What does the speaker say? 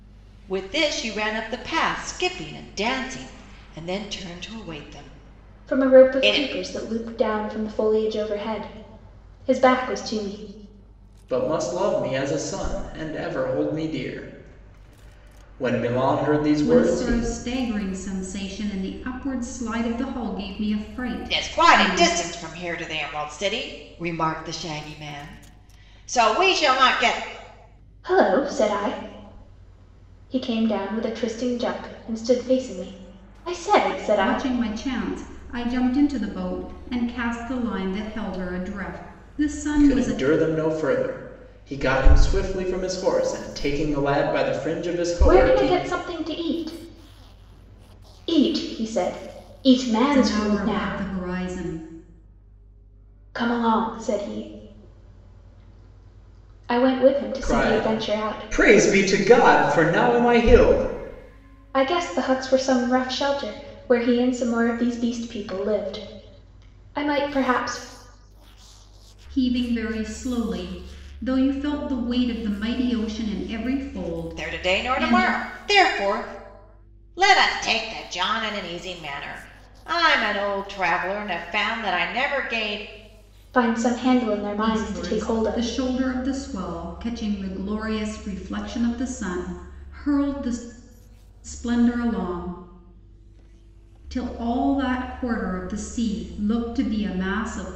With this, she ran up the path, skipping and dancing, and then turned to await them. From a rope of creepers that looped down from the foliage overhead. His back was to me. But must love me as a son, and ever hold me dear. When Milan heard these words, a staggering sensation, and the upward slide of the hull gave me a fright. It's quite a distance from here to the Emerald City, remarked the Shaggy Man. So we shall not get... Hello, said I. He came down with a twisting jump and stood facing me. I said I. Watching my chance, I jumped into the boat and cast the line that held her adrift. The sun could endure them no further. He got him swiftly from his horse, and taking the lad by the fringe of his coat... Where can I get something to eat? Eat, he said. Eat man's food now. The horizon. Come along, said he. I went with him to see the adventure out. Praise be to God, for now am I healed. I guessed the huts were some rough shelter, where he and some more of these beast people lived. I might perhaps... Heaving very slowly, though you felt the weight of the mighty ocean in every fold. Neither today nor tomorrow. Therefore, let us take the John in an easy manner. I'm an old traveler and have found that I never gave... Find some handle in their minds to take hold of. The shoulder of the swell, catching the glorious reflection of the sun, hurled the splendor along, till all that quarter of the sea looked to be a mass of